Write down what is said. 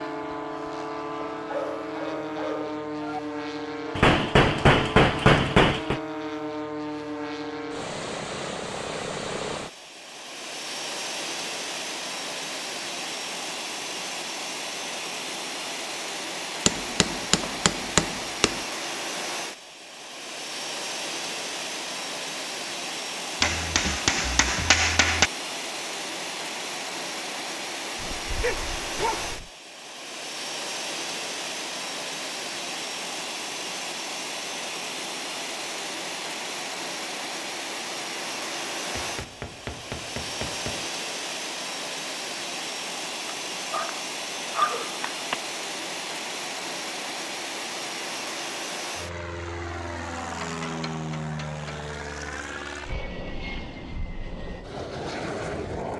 (no speech)